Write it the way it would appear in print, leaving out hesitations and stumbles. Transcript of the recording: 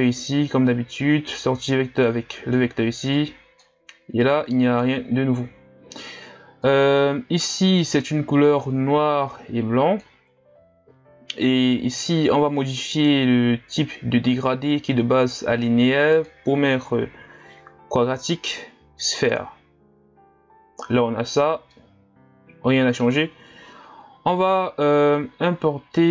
Ici, comme d'habitude, sortie vecteur avec le vecteur ici. Et là, il n'y a rien de nouveau. Ici, c'est une couleur noir et blanc. Et ici, on va modifier le type de dégradé qui est de base à linéaire pour mettre quadratique, sphère. Là, on a ça. Rien n'a changé. On va importer